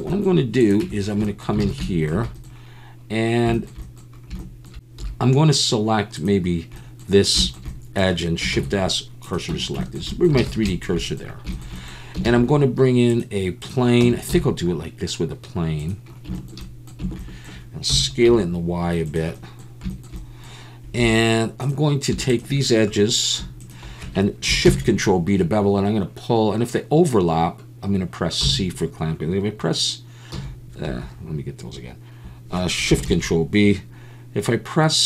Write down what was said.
What I'm going to do is I'm going to come in here and I'm going to select maybe this edge and Shift-S cursor to select this. Bring my 3D cursor there. And I'm going to bring in a plane. I think I'll do it like this with a plane. I'll scale it in the Y a bit. And I'm going to take these edges and Shift-Control-B to bevel, and I'm going to pull. And if they overlap, I'm going to press C for clamping. If I press, let me get those again. Shift-Control-B. If I press